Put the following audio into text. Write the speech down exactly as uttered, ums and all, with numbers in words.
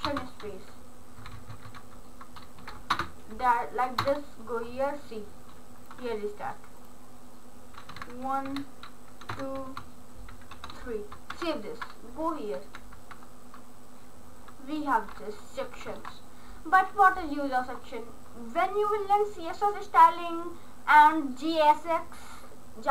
space. That like just go here, see here is that one two three. Save this, go here. We have this sections. But what is use of section? When you will learn C S S styling and G S X